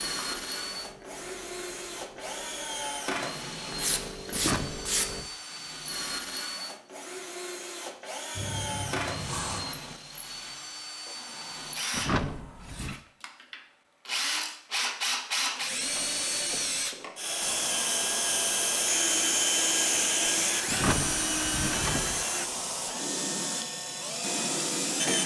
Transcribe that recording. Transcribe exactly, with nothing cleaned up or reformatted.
(no speech)